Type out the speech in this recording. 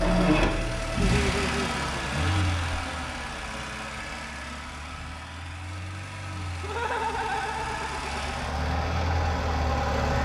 (no speech)